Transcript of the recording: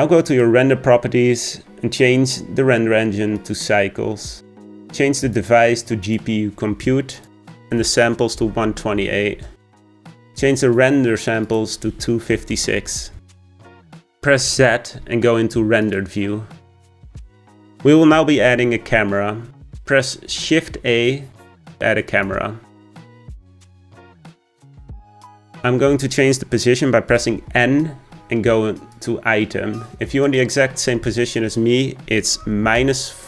Now go to your render properties and change the render engine to cycles. Change the device to GPU compute and the samples to 128. Change the render samples to 256. Press Z and go into rendered view. We will now be adding a camera. Press Shift A, add a camera. I'm going to change the position by pressing N and go to item. If you want the exact same position as me, it's -4